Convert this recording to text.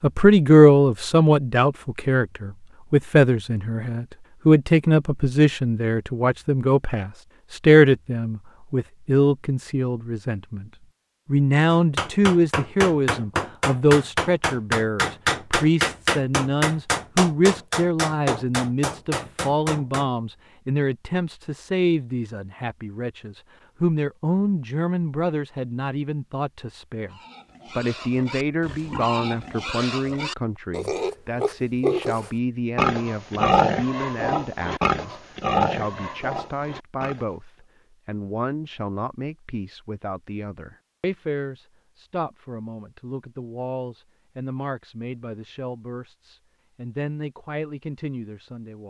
a pretty girl of somewhat doubtful character, with feathers in her hat, who had taken up a position there to watch them go past, stared at them with ill-concealed resentment. Renowned, too, is the heroism of those stretcher-bearers, priests and nuns, who risked their lives in the midst of falling bombs in their attempts to save these unhappy wretches, whom their own German brothers had not even thought to spare. But if the invader be gone after plundering the country, that city shall be the enemy of Lacedaemon and Athens, and shall be chastised by both, and one shall not make peace without the other. Wayfarers stopped for a moment to look at the walls and the marks made by the shell bursts, and then they quietly continued their Sunday walk.